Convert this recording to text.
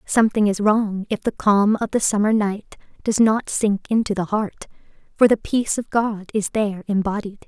Something is wrong if the calm of the summer night does not sink into the heart, for the peace of God is there embodied.